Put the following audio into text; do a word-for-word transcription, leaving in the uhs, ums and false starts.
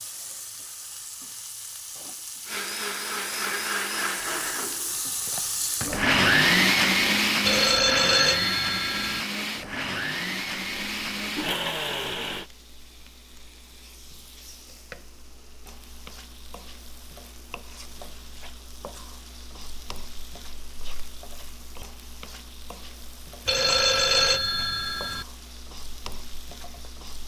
(no speech)